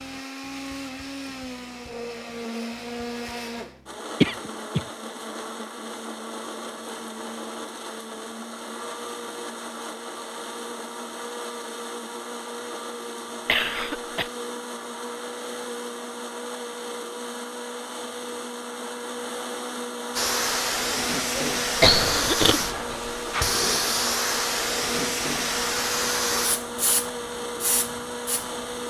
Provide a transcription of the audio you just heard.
(no speech)